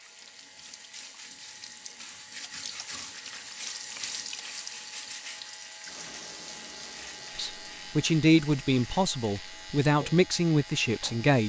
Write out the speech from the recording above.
which indeed would be impossible without mixing with the ships engaged.